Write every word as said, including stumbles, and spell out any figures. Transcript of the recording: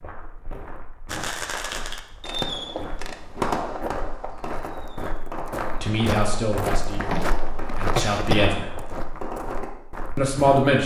To me thou still rest ear, and shalt be ever. In a small dimension.